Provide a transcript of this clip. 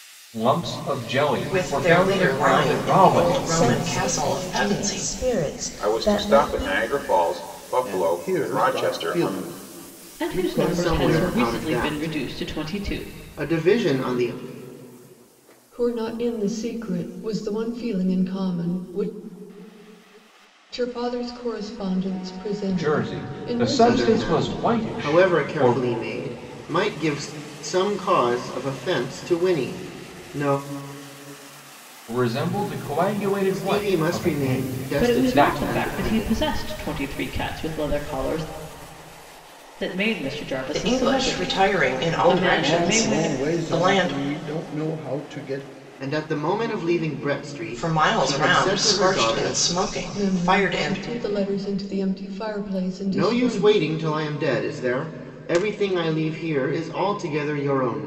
Lumps of jelly with were their found in the leader ground lying at in the old Galway. Roman castle of Pevensey. Spirits I was to stop at Niagara Falls, Buffalo, and Rochester. Enter's number has recently been reduced to 22. A division on the... Who are not in the secret was the one feeling in common would... Your father's correspondence presented... Jersey. The substance was whitish. However carefully made, might give some cause of offense to Winnie. No. Resembled the coagulated white. Stevie must be named. But it was not the fact that he possessed 23 cats with leather collars that made Mr. Jarvis the English retiring in all directions. The land we don't know how to get. And at the moment of leaving Brett Street, for miles around, scorched and smoking, fired in. Emptied the letters into the empty fireplace and no use waiting till I am dead, is there? Everything I leave here is altogether your own.